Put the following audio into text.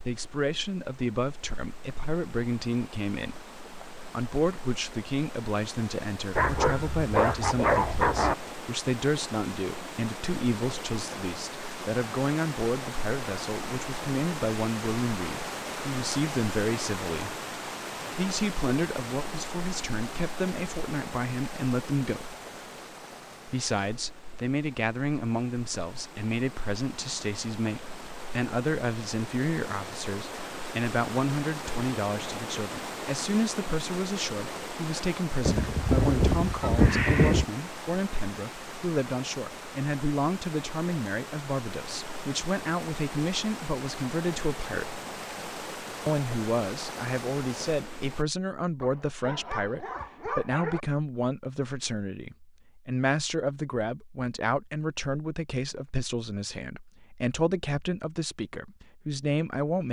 The expiration of the above term, a pirate brigantine came in, on board which the king obliged them to enter, or travel by land to some other place, which they durst not do, and of two evils chose the least, that of going on board the pirate vessel, which was commanded by one William Reed, who received them very civilly. These he plundered of what was for his turn, kept them a fortnight by him, and let them go. Besides, they made a gathering among themselves, and made a present to Stacy's mate, and other of his inferior officers, and about $120 to the children. As soon as the purser was ashore, he was taken prisoner by one Tom Collins, a Welshman, born in Pembroke, who lived on shore, and had belonged to the charming Mary of Barbados, which went out with a commission, but was converted to a pirate. One who was, I have already said, a prisoner on board the French pirate, but now become one of the fraternity, and master of the Grab, went out and returned with a case of pistols in his hand, and told the captain of the Speaker, whose name I won't